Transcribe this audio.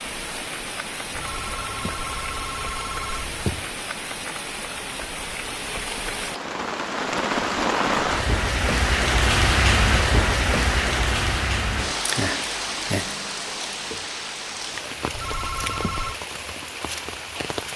(no speech)